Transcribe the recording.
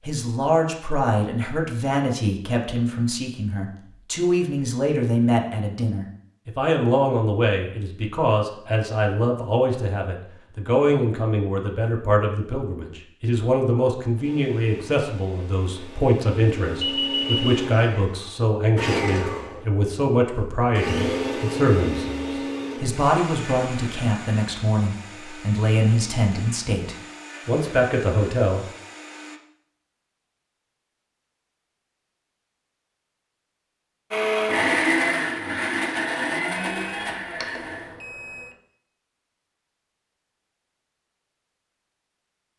His large pride and hurt vanity kept him from seeking her. 2 evenings later they met at a dinner. If I am long on the way, it is because, as I love always to have it, the going and coming were the better part of the pilgrimage. It is one of the most conveniently accessible of those points of interest, with which guidebooks so anxiously and with so much propriety concern themselves. His body was brought into camp the next morning, and lay in his tent in state. Once back at the hotel,